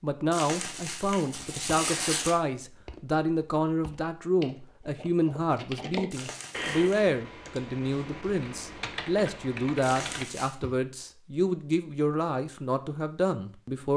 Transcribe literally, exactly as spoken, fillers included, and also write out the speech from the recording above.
But now I found, with a shock of surprise, that in the corner of that room a human heart was beating. "Beware," continued the prince, "lest you do that which afterwards you would give your life not to have done." Before